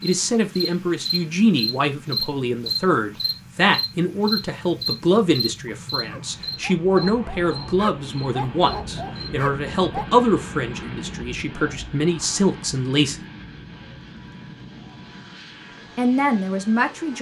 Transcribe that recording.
It is said of the Empress Eugenie, wife of Napoleon III, that, in order to help the glove industry of France, she wore no pair of gloves more than once. In order to help other French industries, she purchased many silks and laces. And then there was much rejoicing